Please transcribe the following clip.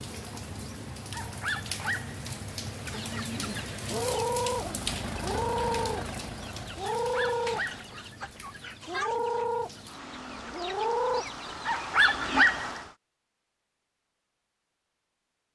(no speech)